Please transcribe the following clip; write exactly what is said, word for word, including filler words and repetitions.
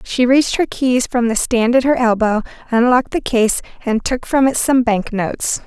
She reached her keys from the stand at her elbow, unlocked the case, and took from it some banknotes.